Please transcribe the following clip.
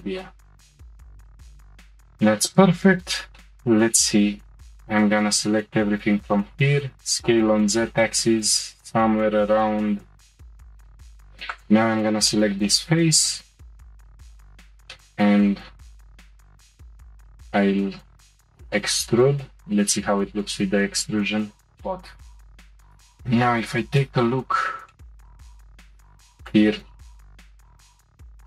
Yeah, that's perfect. Let's see. I'm gonna select everything from here, scale on Z-axis somewhere around. Now I'm gonna select this face and I'll extrude. Let's see how it looks with the extrusion. But now if I take a look here,